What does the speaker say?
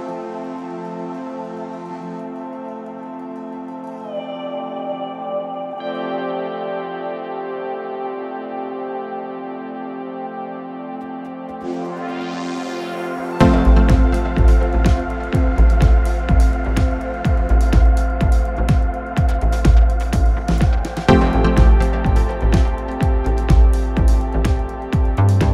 (no speech)